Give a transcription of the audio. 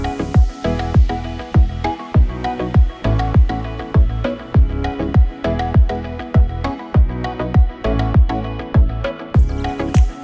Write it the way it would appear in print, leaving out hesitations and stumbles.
(no speech)